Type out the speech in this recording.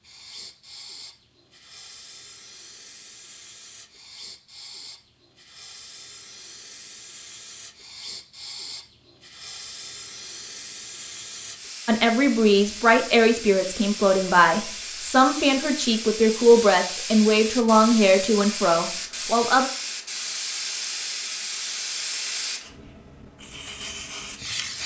On every breeze, bright, airy spirits came floating by. Some fanned her cheek with their cool breath and waved her long hair to and fro, while others